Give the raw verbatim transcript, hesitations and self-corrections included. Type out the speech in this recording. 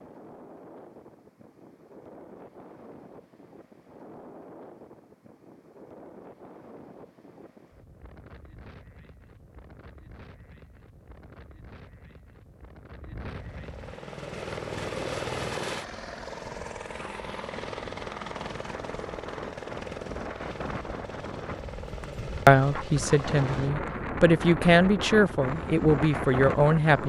Child, he said tenderly, but if you can be cheerful, it will be for your own happiness.